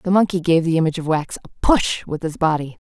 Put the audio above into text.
The monkey gave the image of wax a push with his body.